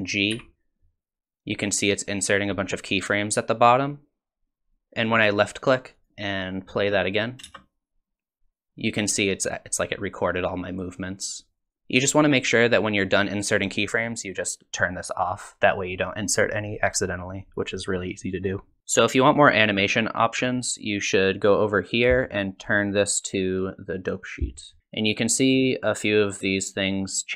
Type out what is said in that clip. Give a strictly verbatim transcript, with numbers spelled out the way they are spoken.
G, you can see it's inserting a bunch of keyframes at the bottom. And when I left click and play that again, you can see it's, it's like it recorded all my movements. You just want to make sure that when you're done inserting keyframes, you just turn this off. That way you don't insert any accidentally, which is really easy to do. So if you want more animation options, you should go over here and turn this to the dope sheet. And you can see a few of these things